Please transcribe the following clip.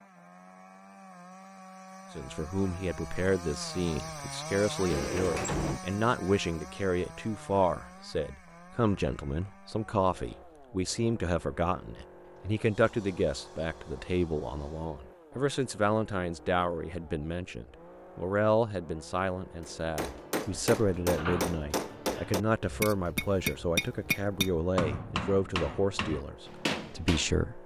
For whom he had prepared this scene could scarcely endure it, and not wishing to carry it too far, said, "Come, gentlemen, some coffee. We seem to have forgotten it," and he conducted the guests back to the table on the lawn. Ever since Valentine's dowry had been mentioned, Morrel had been silent and sad. We separated at midnight. I could not defer my pleasure, so I took a cabriolet and drove to the horse dealer's. To be sure,